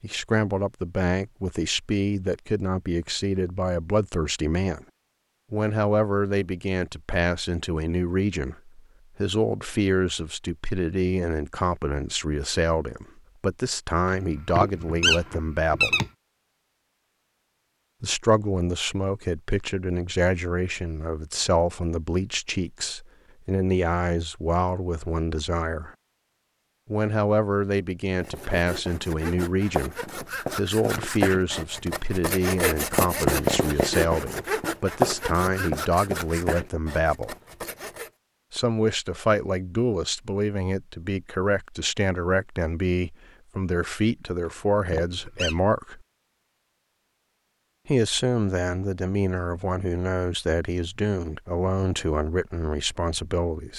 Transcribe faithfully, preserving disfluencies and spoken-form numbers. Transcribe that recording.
He scrambled up the bank with a speed that could not be exceeded by a bloodthirsty man. When, however, they began to pass into a new region, his old fears of stupidity and incompetence reassailed him, but this time he doggedly let them babble. The struggle in the smoke had pictured an exaggeration of itself on the bleached cheeks and in the eyes wild with one desire. When, however, they began to pass into a new region, his old fears of stupidity and incompetence reassailed him, but this time he doggedly let them babble. Some wished to fight like duelists, believing it to be correct to stand erect and be, from their feet to their foreheads, a mark. He assumed, then, the demeanor of one who knows that he is doomed alone to unwritten responsibilities.